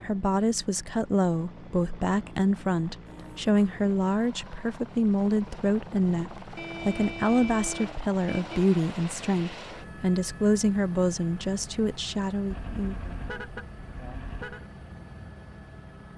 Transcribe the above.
Her bodice was cut low, both back and front, showing her large, perfectly molded throat and neck, like an alabaster pillar of beauty and strength, and disclosing her bosom just to its shadowy